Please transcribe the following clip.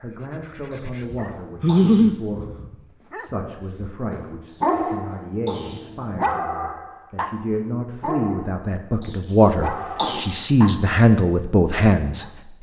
Her glance fell upon the water which stood before her. Such was the fright which Thénardier inspired in her, that she dared not flee without that bucket of water. She seized the handle with both hands.